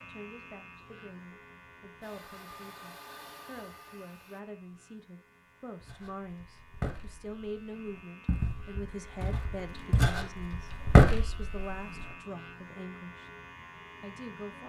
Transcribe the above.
turned his back to the game, and fell upon the painter, hurled to earth rather than seated, close to Marius, who still made no movement, and with his head bent between his knees. This was the last drop of anguish. I do go far.